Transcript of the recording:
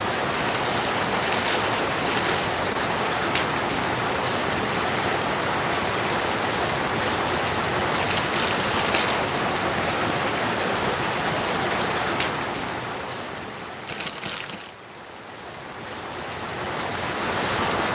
(no speech)